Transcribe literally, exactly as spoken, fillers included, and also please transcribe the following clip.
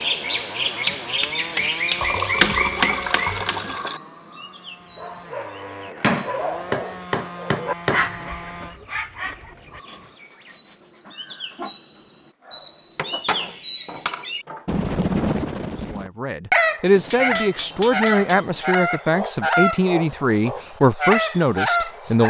Read. It is said that the extraordinary atmospheric effects of eighteen eighty-three were first noticed in the